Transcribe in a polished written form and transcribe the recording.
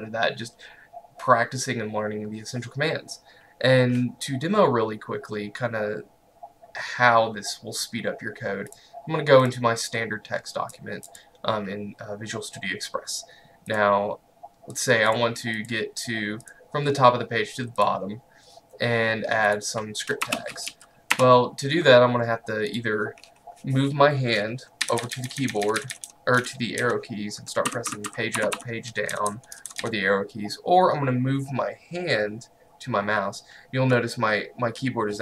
that, just practicing and learning the essential commands. And to demo really quickly kind of how this will speed up your code, I'm going to go into my standard text document in Visual Studio Express. Now, let's say I want to get from the top of the page to the bottom and add some script tags. Well, to do that, I'm going to have to either move my hand over to the keyboard or to the arrow keys and start pressing page up, page down, or the arrow keys, or I'm going to move my hand to my mouse. You'll notice my keyboard is